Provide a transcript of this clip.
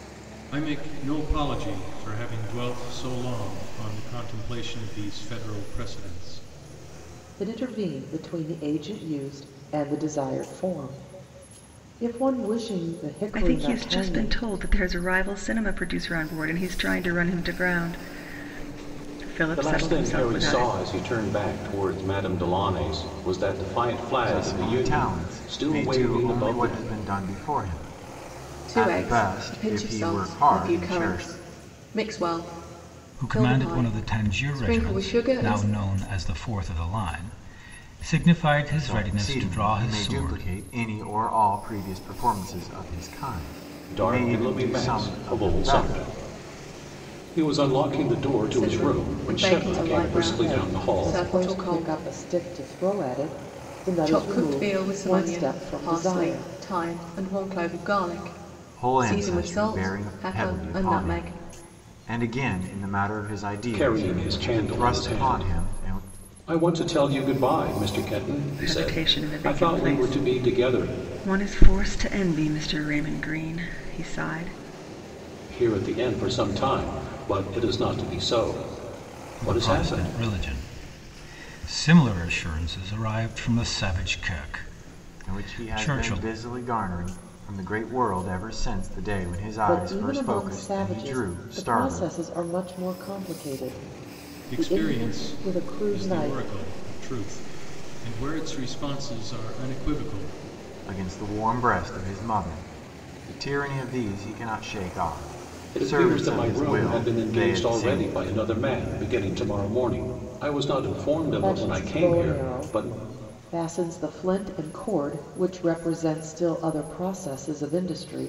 I make no apology for having dwelt so long on the contemplation of these federal precedents. It intervened between the agent used and the desired form. If one wishing the hickory I think he's just been told that there's a rival cinema producer on board and he's trying to run him to ground. Philip the last thing Harry saw as he turned back towards Madame Delaunay's was that defiant flag of the Union still waving above what had been done before him. 2 eggs, best, a pinch of salt, a few currants. Mix well. Who commanded one of the Tangier regiments, now known as the 4th of the Line, signified his readiness to draw his sword. He may duplicate any or all previous performances of his kind. Dark and gloomy mass of old Sumter. He was unlocking the door to his room when Shepard came briskly down the hall. Once you pick up a stick to throw at it, the nut is removed one step from parsley, thyme, and 1 clove of garlic. Whole season with salt, pepper, and nutmeg. And again, in the matter of his ideas, carrying his candle thrust upon him. I want to tell you goodbye, Mr. Kenton, he said. I thought we were to be together. One is forced to envy Mr. Raymond Green, he sighed. Here at the end for some time, but it is not to be so. What has happened? Religion. Similar assurances arrived from the savage Kirk. In which he has been busily garnering from the great world ever since the day when his eyes first focused and he drew, the processes are much more complicated. Experience with a crude is the oracle of truth, and where its responses are unequivocal. Against the warm breast of his mother, the tyranny of these he cannot shake off. It appears that my room had been engaged already by another man beginning tomorrow morning. I was not informed of it when I came here, but fastens the flint and cord, which represents still other processes of industry,